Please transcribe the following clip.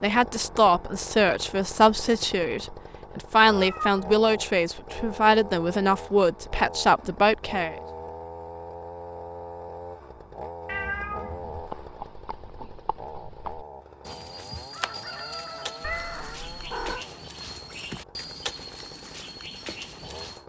They had to stop and search for a substitute, and finally found willow trees which provided them with enough wood to patch up the boat carriage.